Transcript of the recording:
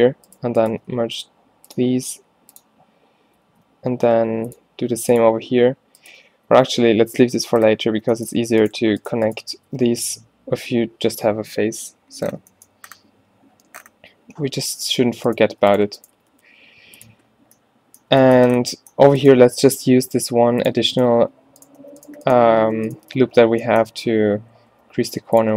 here, and then merge these, and then do the same over here. Or actually, let's leave this for later because it's easier to connect these if you just have a face. So we just shouldn't forget about it. And over here, let's just use this one additional loop that we have to crease the corner